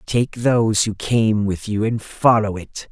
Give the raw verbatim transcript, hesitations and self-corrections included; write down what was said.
Take those who came with you and follow it.